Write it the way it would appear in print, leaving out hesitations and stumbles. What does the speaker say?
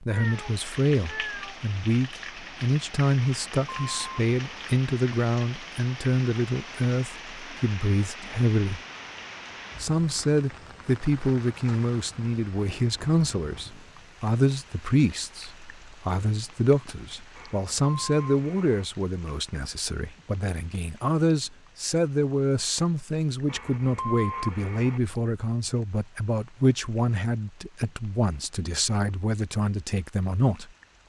The hermit was frail and weak, and each time he stuck his spade into the ground and turned a little earth, he breathed heavily. Some said the people the king most needed were his counselors, others the priests, others the doctors, while some said the warriors were the most necessary. But then again, others said there were some things which could not wait to be laid before a council, but about which one had at once to decide whether to undertake them or not.